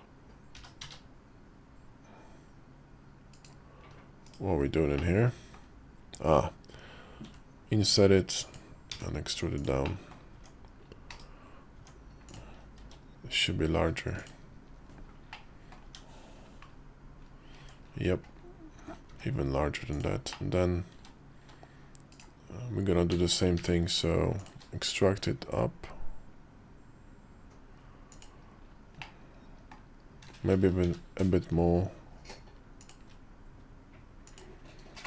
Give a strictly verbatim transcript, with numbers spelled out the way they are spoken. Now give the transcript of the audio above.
What are we doing in here? Ah, inset it and extrude it down. It should be larger. Yep, even larger than that. And then uh, we're gonna do the same thing, so extract it up. Maybe even a bit more.